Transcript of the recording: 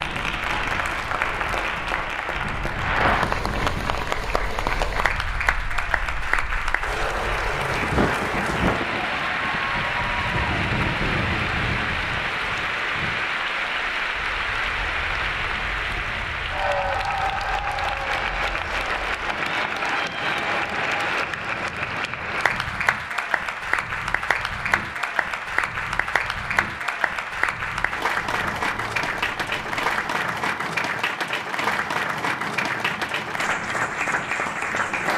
(no speech)